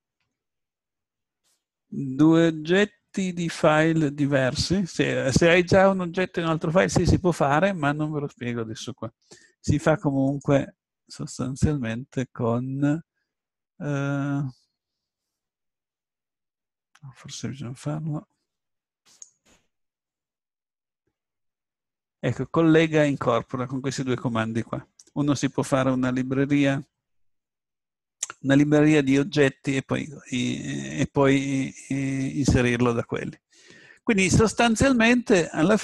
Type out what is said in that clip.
Due oggetti di file diversi. Se hai già un oggetto in un altro file, sì, si può fare, ma non ve lo spiego adesso qua. Si fa comunque sostanzialmente con... forse bisogna farlo. Ecco, collega e incorpora con questi due comandi qua. Uno si può fare una libreria di oggetti e poi inserirlo da quelli. Quindi sostanzialmente alla fine